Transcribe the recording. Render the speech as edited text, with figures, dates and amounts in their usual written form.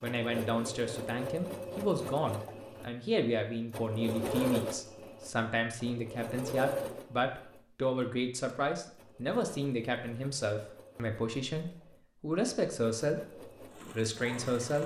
When I went downstairs to thank him, he was gone. And here we have been for nearly 3 weeks, sometimes seeing the captain's yacht, but to our great surprise, never seeing the captain himself. My position, who respects herself, restrains herself,